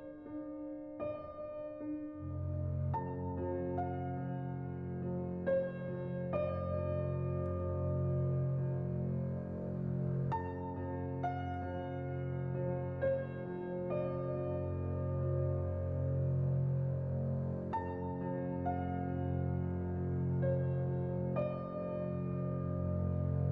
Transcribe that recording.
(no speech)